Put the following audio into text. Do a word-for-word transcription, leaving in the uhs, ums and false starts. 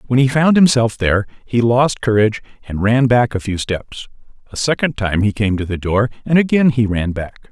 When he found himself there, he lost courage and ran back a few steps. A second time he came to the door, and again he ran back.